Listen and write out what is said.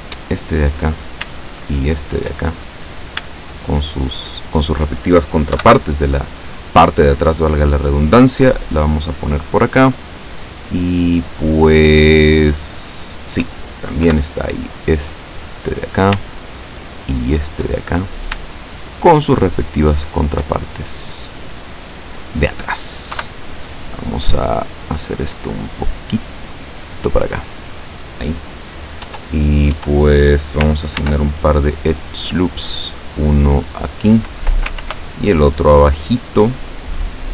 este de acá y este de acá, con sus respectivas contrapartes de la parte de atrás, valga la redundancia. La vamos a poner por acá. Y pues sí, también está ahí este de acá y este de acá, con sus respectivas contrapartes de atrás. Vamos a hacer esto un poquito para acá, ahí. Y pues vamos a asignar un par de edge loops, uno aquí y el otro abajito,